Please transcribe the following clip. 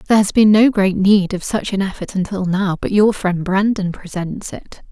There's been no great need of such an effort until now, but your friend Brandon presents it.